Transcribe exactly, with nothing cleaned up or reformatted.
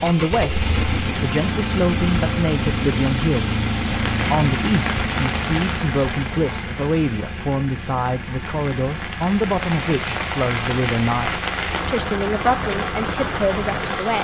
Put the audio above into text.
On the west, the gently sloping but naked Libyan hills. On the east, the steep and broken cliffs of Arabia form the sides of a corridor, on the bottom of which flows the river Nile. Pursuing abruptly and tiptoed the rest of the way.